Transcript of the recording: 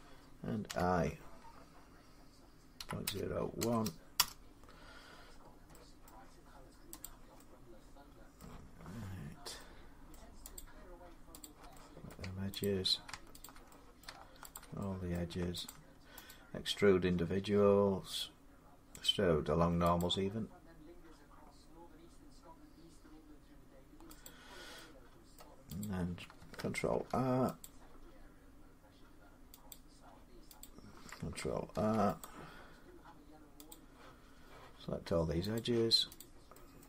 and I 0.01. Right. Them edges, all the edges, extrude individuals, extrude along normals even. And then Control R, Control R, select all these edges,